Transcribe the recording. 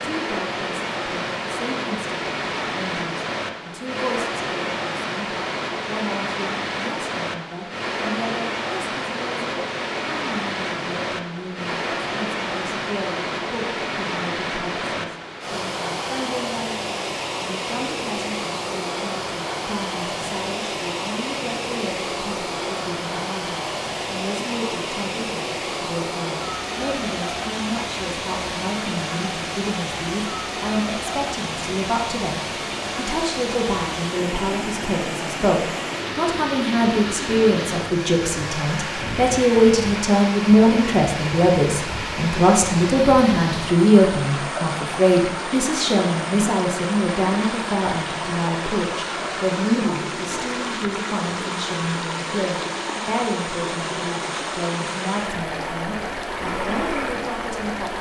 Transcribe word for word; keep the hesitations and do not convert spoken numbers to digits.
I am expecting us to live up to them. He touched the little bag in the lapel of his coat as he spoke. Not having had the experience of the gypsy tent, Betty awaited her turn with more interest than the others, and thrust her little brown hand through the opening, half afraid. Missus Sherman and Miss Allison were down at the far end of the narrow porch, where the moonlight was stealing through the pines and shimmering on the floor, carrying portion of the water flowing from outside the pond, and